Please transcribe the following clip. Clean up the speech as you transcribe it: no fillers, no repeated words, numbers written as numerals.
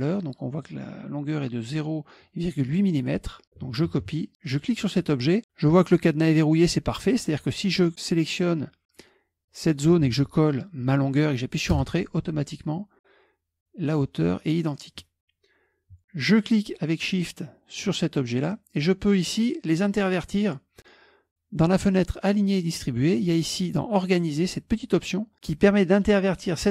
Donc on voit que la longueur est de 0,8 mm. Donc je copie, je clique sur cet objet, je vois que le cadenas est verrouillé, c'est parfait. C'est-à-dire que si je sélectionne cette zone et que je colle ma longueur et que j'appuie sur Entrée, automatiquement la hauteur est identique. Je clique avec Shift sur cet objet-là et je peux ici les intervertir. Dans la fenêtre Aligner et distribuer, il y a ici dans Organiser cette petite option qui permet d'intervertir cette